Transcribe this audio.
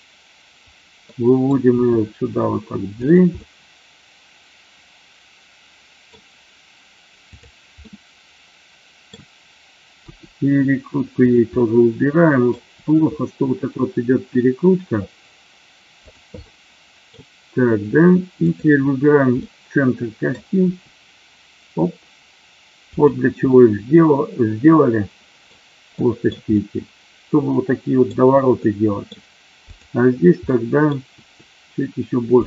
Выводим ее сюда вот так G. Перекрутку ей тоже убираем. Плохо, что вот так вот идет перекрутка. Так, да. И теперь выбираем центр кости. Оп. Вот для чего их сделали косточки эти. Чтобы вот такие вот довороты делать. А здесь тогда чуть еще больше.